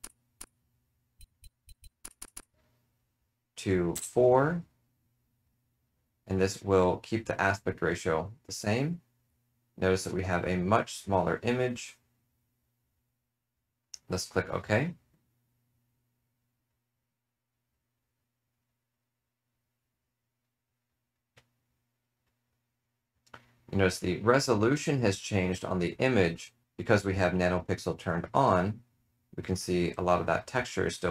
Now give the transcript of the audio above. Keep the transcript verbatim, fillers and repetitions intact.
to four, and this will keep the aspect ratio the same. Notice that we have a much smaller image. Let's click OK. Notice the resolution has changed on the image because we have nanopixel turned on. We can see a lot of that texture is still